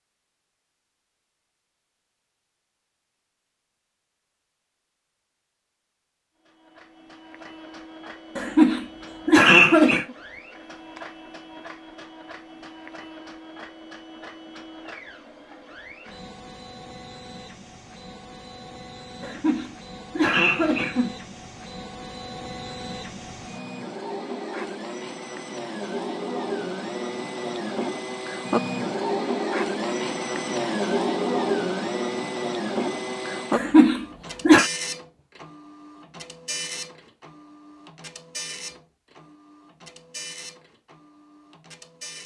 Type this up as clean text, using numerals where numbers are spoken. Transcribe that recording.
(no speech)